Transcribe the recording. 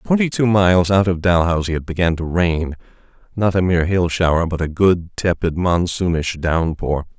22 miles out of Dalhousie it began to rain, not a mere hail shower, but a good, tepid, monsoonish downpour.